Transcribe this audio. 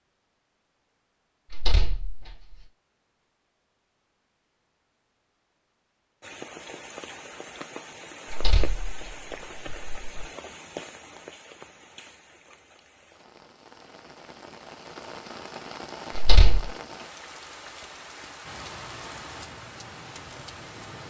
(no speech)